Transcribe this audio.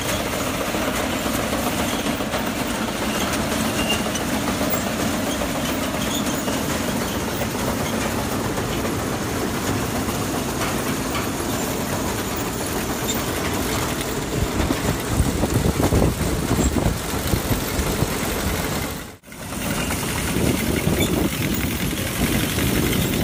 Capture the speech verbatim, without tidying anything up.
(no speech)